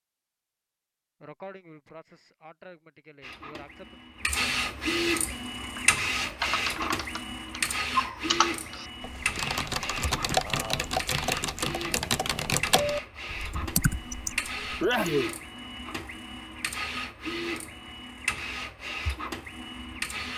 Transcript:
Recording will process automatically. You are accepted. Ready.